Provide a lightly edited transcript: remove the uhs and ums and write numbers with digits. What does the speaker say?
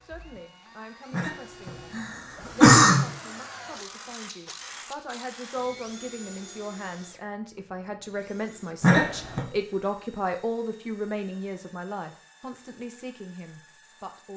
Certainly, I am coming requesting them. They will cost me much trouble to find you, but I had resolved on giving them into your hands, and if I had to recommence my search, it would occupy all the few remaining years of my life, constantly seeking him, but